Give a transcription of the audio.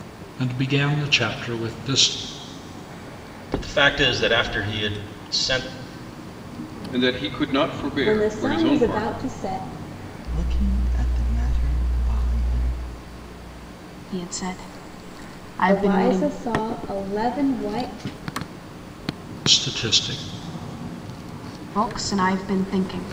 and began the chapter with this. But the fact is that after he had sent, and that he could not forbear when the sun was about to set, looking at the matter behind him, he had said, Eliza saw 11 white statistic. Folks, and I've been thinking.